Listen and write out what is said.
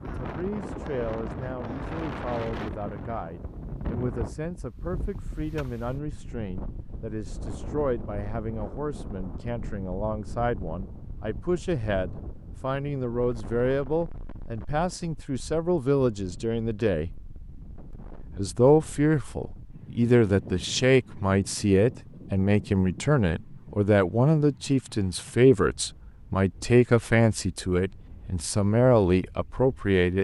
Tabriz Trail is now easily followed without a guide, and with a sense of perfect freedom and unrestraint that is destroyed by having a horseman cantering alongside one, I push ahead, finding the roads variable and passing through several villages during the day, as though fearful either that the sheikh might see it and make him return it, or that one of the chieftain's favorites might take a fancy to it and summarily appropriate it